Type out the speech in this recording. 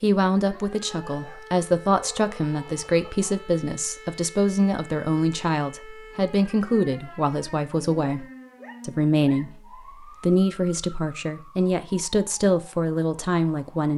He wound up with a chuckle as the thought struck him that this great piece of business of disposing of their only child had been concluded while his wife was away. Of remaining, the need for his departure, and yet he stood still for a little time like one